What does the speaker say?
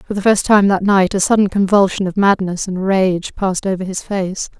For the first time that night, a sudden convulsion of madness and rage passed over his face.